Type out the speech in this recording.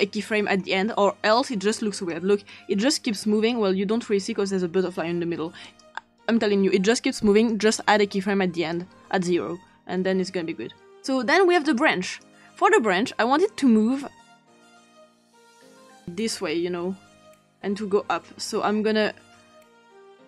a keyframe at the end, or else it just looks weird. Look, it just keeps moving. Well, you don't really see because there's a butterfly in the middle. I'm telling you, it just keeps moving. Just add a keyframe at the end, at 0, and then it's gonna be good. So then we have the branch. For the branch, I want it to move this way, you know, and to go up. So I'm gonna